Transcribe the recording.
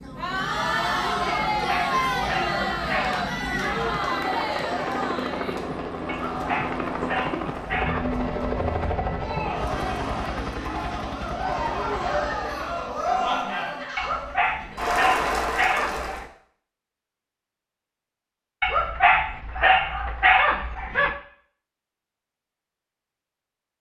(no speech)